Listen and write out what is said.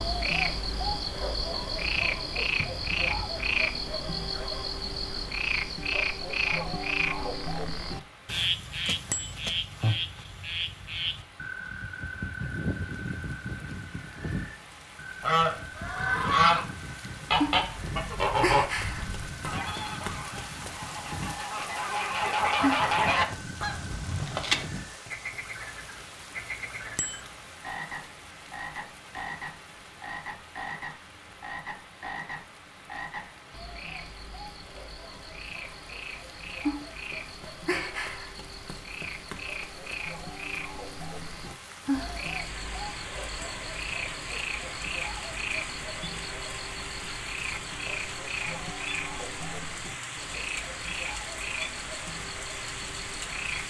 (no speech)